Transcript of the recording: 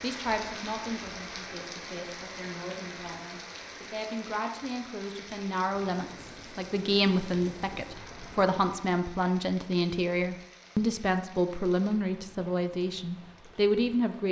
These tribes have not been given to face to face with their northern brethren, but they have been gradually enclosed within narrow limits, like the game within the thicket, before the huntsmen plunge into the interior. Indispensable preliminary to civilization, they would even have great